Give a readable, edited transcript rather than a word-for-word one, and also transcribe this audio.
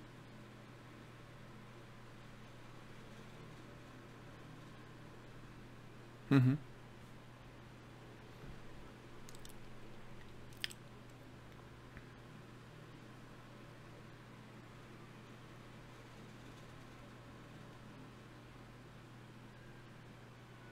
Mhm.